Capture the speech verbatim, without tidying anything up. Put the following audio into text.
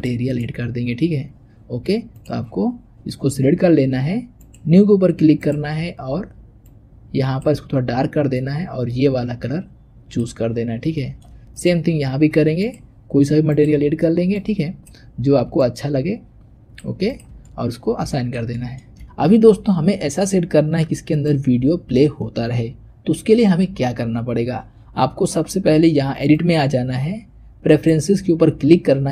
Area lead कर देंगे, ठीक है। ओके, तो आपको इसको सिलेक्ट कर लेना है, न्यू के ऊपर क्लिक करना है और यहाँ पर इसको थोड़ा डार्क कर देना है और ये वाला कलर चूज़ कर देना है, ठीक है। सेम थिंग यहाँ भी करेंगे, कोई सा भी मटेरियल ऐड कर लेंगे, ठीक है, जो आपको अच्छा लगे। ओके, और उसको असाइन कर देना है। अभी दोस्तों हमें ऐसा सेट करना है कि इसके अंदर वीडियो प्ले होता रहे, तो उसके लिए हमें क्या करना पड़ेगा, आपको सबसे पहले यहाँ एडिट में आ जाना है, प्रेफरेंसेस के ऊपर क्लिक करना